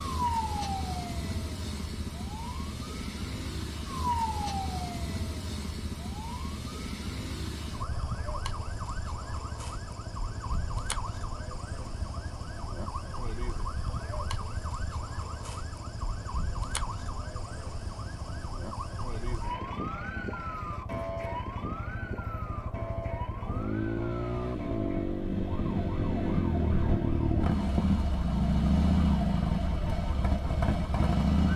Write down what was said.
(no speech)